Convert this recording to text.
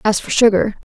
As for sugar,